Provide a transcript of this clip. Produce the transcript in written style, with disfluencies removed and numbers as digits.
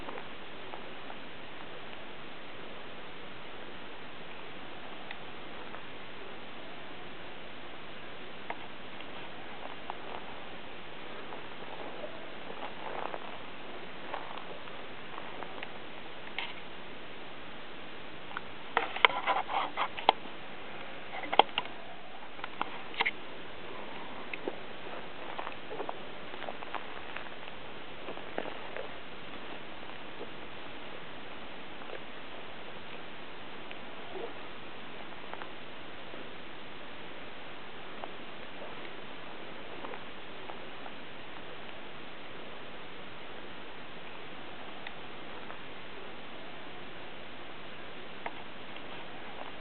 (no speech)